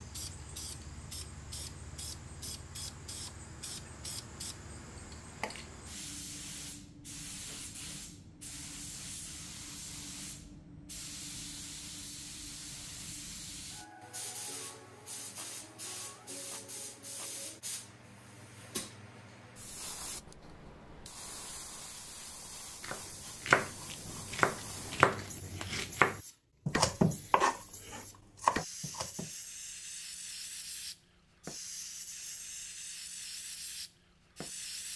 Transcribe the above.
(no speech)